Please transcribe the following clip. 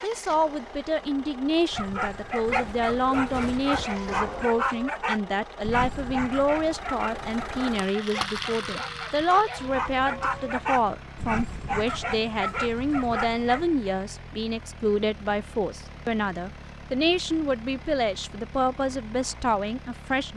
They saw with bitter indignation that the close of their long domination was approaching and that a life of inglorious toil and penury was before them. The Lords repaired to the hall, from which they had during more than 11 years been excluded by force. To another, the nation would be pillaged for the purpose of bestowing a fresh